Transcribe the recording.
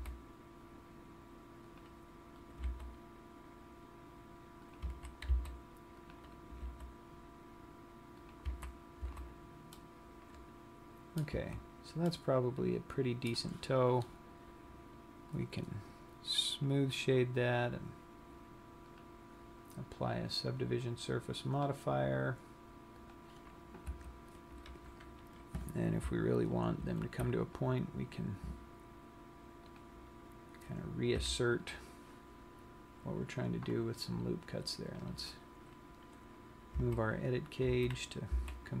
Okay, so that's probably a pretty decent toe. We can smooth shade that and apply a subdivision surface modifier. And if we really want them to come to a point, we can kind of reassert what we're trying to do with some loop cuts there. Let's move our edit cage to